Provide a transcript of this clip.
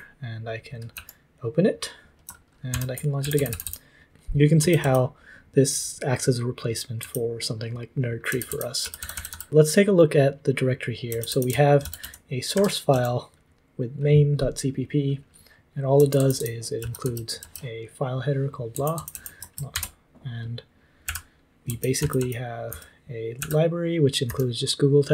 and I can open it and I can launch it again. You can see how this acts as a replacement for something like NerdTree for us. Let's take a look at the directory here. So we have a source file with main.cpp, and all it does is it includes a file header called blah, and we basically have a library which includes just Google